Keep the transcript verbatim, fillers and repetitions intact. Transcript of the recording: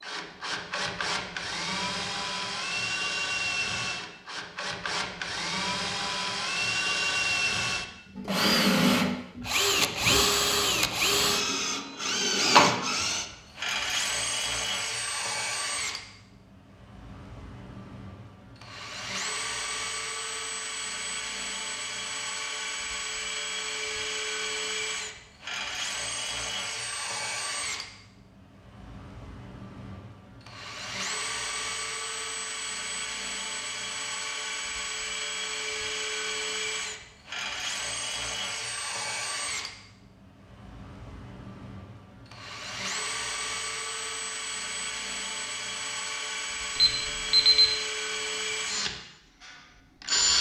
(no speech)